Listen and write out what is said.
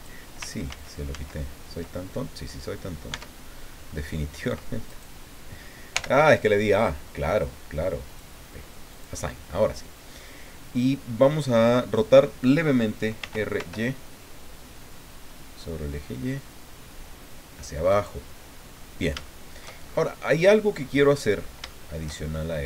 Sí, se lo quité. ¿Soy tan tonto? Sí, soy tan tonto. Definitivamente. Ah, es que le di A. Claro. Assign, ahora sí. Y vamos a rotar levemente RY sobre el eje Y hacia abajo. Bien. Ahora, hay algo que quiero hacer adicional a